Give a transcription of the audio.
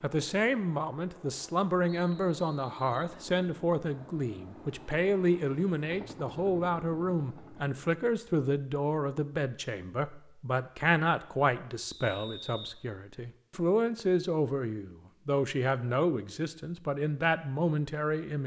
At the same moment, the slumbering embers on the hearth send forth a gleam, which palely illuminates the whole outer room, and flickers through the door of the bedchamber, but cannot quite dispel its obscurity. Influence is over you, though she have no existence but in that momentary image.